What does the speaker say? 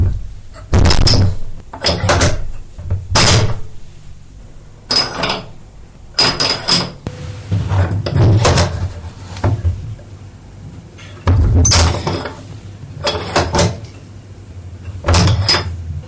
(no speech)